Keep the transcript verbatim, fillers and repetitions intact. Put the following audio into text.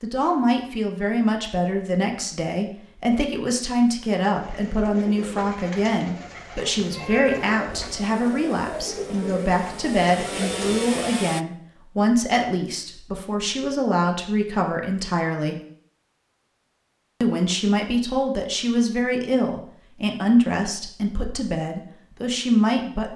The doll might feel very much better the next day and think it was time to get up and put on the new frock again, but she was very apt to have a relapse and go back to bed and drool again, once at least, before she was allowed to recover entirely. When she might be told that she was very ill and undressed and put to bed, though she might but